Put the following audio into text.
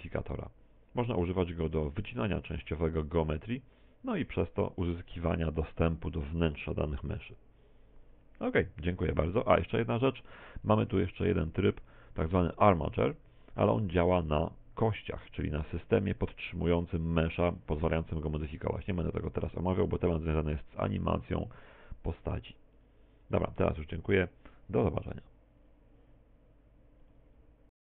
identyfikatora. Można używać go do wycinania częściowego geometrii, no i przez to uzyskiwania dostępu do wnętrza danych myszy. Ok, dziękuję bardzo. A, jeszcze jedna rzecz. Mamy tu jeszcze jeden tryb, tak zwany Armature, ale on działa na kościach, czyli na systemie podtrzymującym mesza, pozwalającym go modyfikować. Nie będę tego teraz omawiał, bo temat związany jest z animacją postaci. Dobra, teraz już dziękuję. Do zobaczenia.